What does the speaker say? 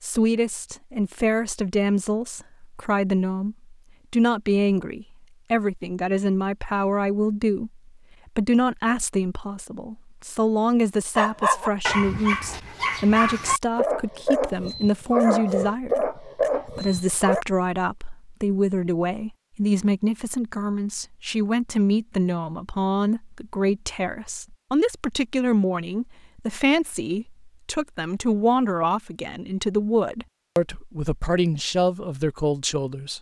"Sweetest and fairest of damsels," cried the gnome, "do not be angry. Everything that is in my power I will do. But do not ask the impossible. So long as the sap is fresh in the roots, the magic stuff could keep them in the forms you desired. But as the sap dried up, they withered away." In these magnificent garments, she went to meet the gnome upon the great terrace. On this particular morning, the fancy took them to wander off again into the wood, with a parting shove of their cold shoulders.